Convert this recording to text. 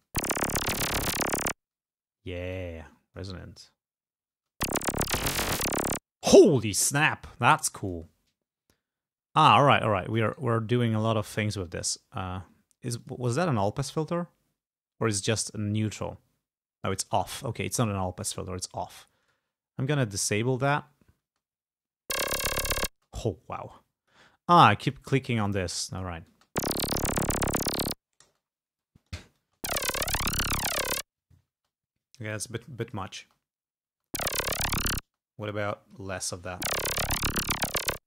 Yeah, resonant. Holy snap! That's cool. Ah, all right. We're doing a lot of things with this. Was that an all-pass filter, or is it just a neutral? Oh, it's off. Okay, it's not an all-pass filter. It's off. I'm gonna disable that. Oh wow. Ah, I keep clicking on this. All right. Okay, that's a bit much. What about less of that?